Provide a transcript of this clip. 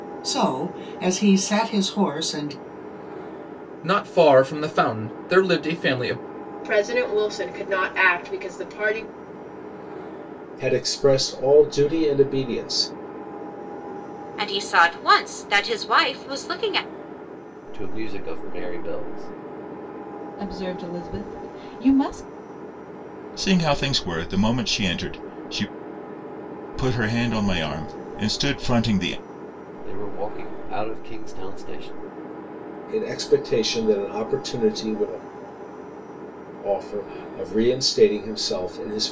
So, as he sat his horse and... Not far from the fountain, there lived a family of... President Wilson could not act because the party had expressed all duty and obedience. And he saw at once that his wife was looking at... to music of merry bells. Observed Elizabeth. You must... Seeing how things were, the moment she entered, she put her hand on my arm and stood fronting the... They were walking out of Kingstown Station, in expectation that an opportunity would offer of reinstating himself in his